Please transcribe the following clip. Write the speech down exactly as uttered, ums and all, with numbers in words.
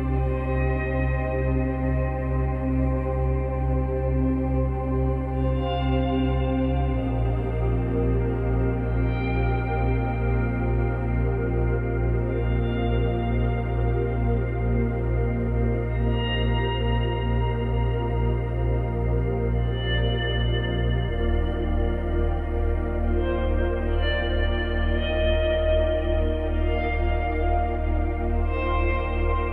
(no speech)